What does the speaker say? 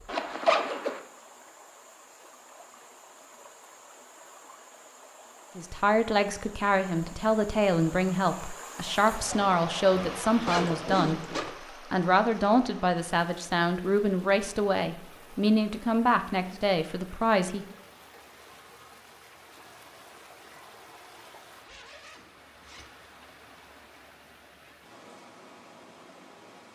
His tired legs could carry him to tell the tale and bring help. A sharp snarl showed that some harm was done, and rather daunted by the savage sound, Reuben raced away, meaning to come back next day for the prize he...